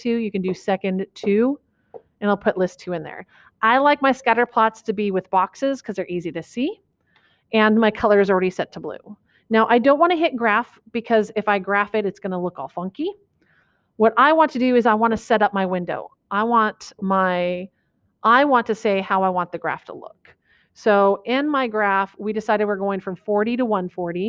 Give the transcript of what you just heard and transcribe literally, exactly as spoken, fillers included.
two, you can do second two, and I'll put list two in there. I like my scatter plots to be with boxes because they're easy to see, and my color is already set to blue. Now, I don't want to hit graph because if I graph it, it's going to look all funky. What I want to do is I want to set up my window. I want my, I want to say how I want the graph to look. So in my graph, we decided we're going from forty to one forty.